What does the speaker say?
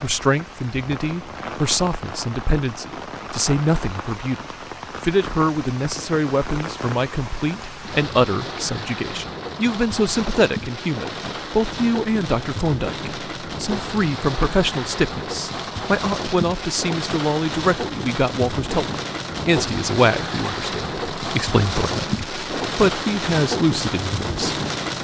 her strength and dignity, her softness and dependency, to say nothing of her beauty, fitted her with the necessary weapons for my complete and utter subjugation. You've been so sympathetic and human, both you and Dr. Thorndyke, so free from professional stiffness. My aunt went off to see Mr. Lawley directly we got Walker's telegram. Anstey is a wag, you understand, explained Thorndyke, but he has lucid interviews.